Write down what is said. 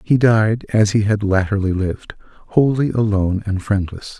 He died as he had latterly lived, wholly alone and friendless.